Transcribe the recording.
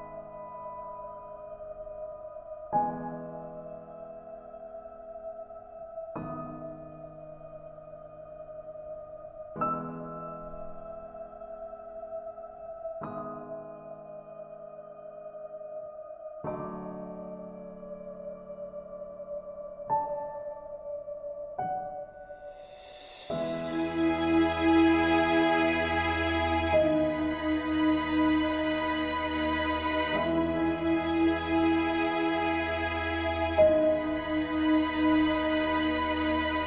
(no speech)